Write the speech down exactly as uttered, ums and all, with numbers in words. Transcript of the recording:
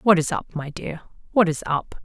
What is up, my dear? What is up?